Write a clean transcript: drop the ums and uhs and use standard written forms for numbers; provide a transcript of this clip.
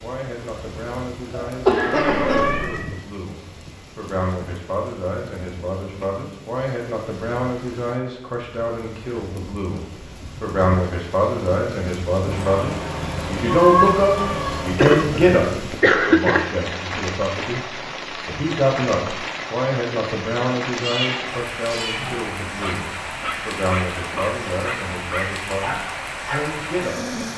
Why had Dr. Brown as his eyes? Blue. For Brown were his father's eyes and his father's father's. Why had Dr. Brown as his eyes crushed out and killed the blue? For Brown were his father's eyes and his father's father's. If you don't look up, you don't get up, remarked Jack philosophically. But he got nothing. Why had Dr. Brown as his eyes crushed out and killed the blue? For Brown were his father's eyes and his father's father's. Don't get up.